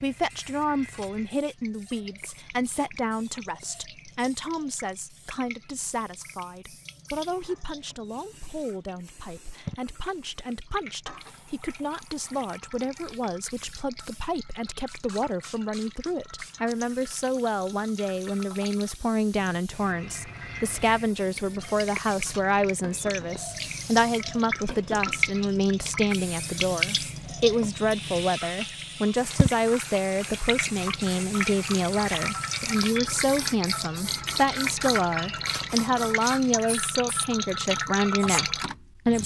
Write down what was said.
We fetched an armful and hid it in the weeds and sat down to rest, and Tom says, kind of dissatisfied. But although he punched a long pole down the pipe, and punched, he could not dislodge whatever it was which plugged the pipe and kept the water from running through it. I remember so well one day when the rain was pouring down in torrents. The scavengers were before the house where I was in service, and I had come up with the dust and remained standing at the door. It was dreadful weather, when just as I was there, the postman came and gave me a letter. And you were so handsome, that you still are, and had a long yellow silk handkerchief round your neck, and a